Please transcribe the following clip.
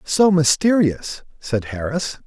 "So mysterious," said Harris.